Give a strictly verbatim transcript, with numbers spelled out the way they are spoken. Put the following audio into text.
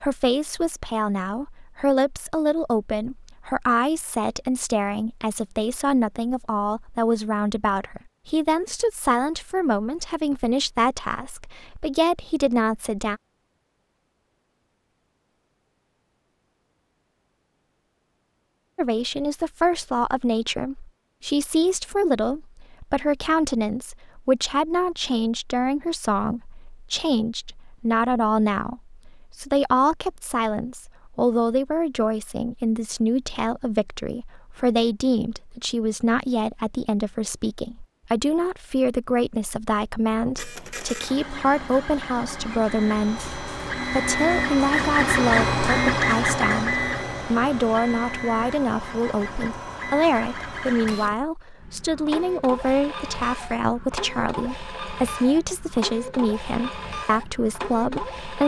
Her face was pale now, her lips a little open, her eyes set and staring as if they saw nothing of all that was round about her. He then stood silent for a moment, having finished that task, but yet he did not sit down. Observation is the first law of nature. She ceased for a little, but her countenance, which had not changed during her song, changed not at all now. So they all kept silence, although they were rejoicing in this new tale of victory, for they deemed that she was not yet at the end of her speaking. I do not fear the greatness of thy command, to keep heart open house to brother men, but till in thy God's love perfect I stand, my door not wide enough will open. Alaric, the meanwhile, stood leaning over the taffrail with Charlie, as mute as the fishes beneath him, back to his club, and